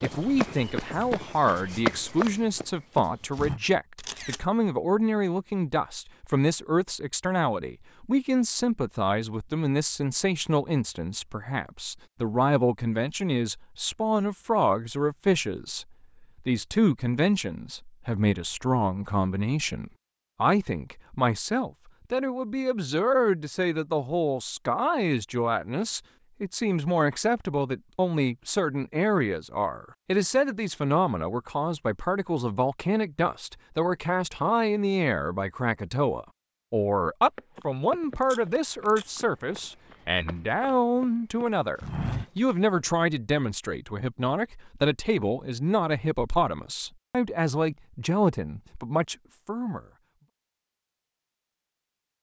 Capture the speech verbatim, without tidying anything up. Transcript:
if we think of how hard the exclusionists have fought to reject the coming of ordinary-looking dust from this earth's externality, we can sympathize with them in this sensational instance. Perhaps the rival convention is spawn of frogs or of fishes. These two conventions have made a strong combination. I think, myself, that it would be absurd to say that the whole sky is gelatinous. It seems more acceptable that only certain areas are. It is said that these phenomena were caused by particles of volcanic dust that were cast high in the air by Krakatoa, or up from one part of this Earth's surface and down to another. You have never tried to demonstrate to a hypnotic that a table is not a hippopotamus, as like gelatin, but much firmer.